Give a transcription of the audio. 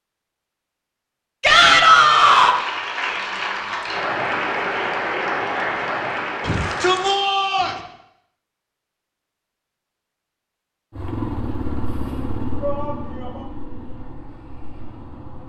Get up! Come on!